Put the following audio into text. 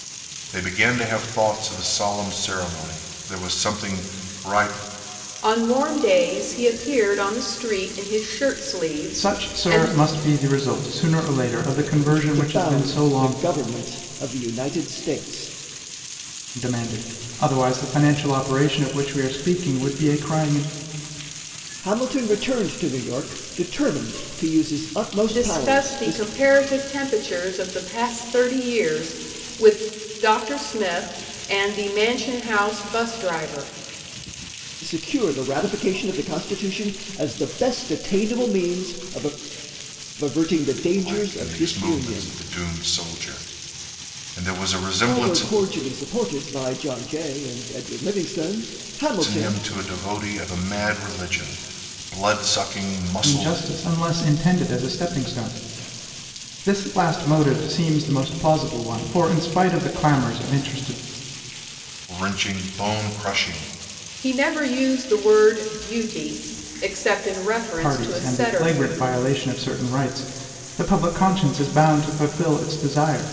They began to have thoughts of a solemn ceremony. There was something right. On warm days, he appeared on the street in his shirt sleeves. Such, sir, must be the result, sooner or later, of the conversion which has been so long. The government of the United States demanded. Otherwise, the financial operation of which we are speaking would be a crime. Hamilton returned to New York, determined to use his utmost power. Discussed the comparative temperatures of the past 30 years with Dr. Smith and the Mansion House bus driver. Secure the ratification of the Constitution as the best attainable means of averting the dangers of disunion. The doomed soldier. And there was a resemblance. Although cordially supported by John Jay and Edward Livingston, Hamilton him to a devotee of a mad religion, blood-sucking muscle. Injustice, unless intended as a stepping stone. This last motive seems the most plausible one, for in spite of the clamors of interested, wrenching, bone-crushing, he never used the word beauty, except in reference to a setter. And the flagrant violation of certain rights, the public conscience is bound to fulfill its desire.